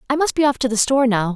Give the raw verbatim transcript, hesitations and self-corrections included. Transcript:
I must be off to the store now.